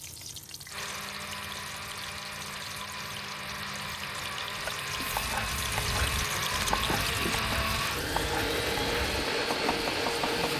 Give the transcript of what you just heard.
(no speech)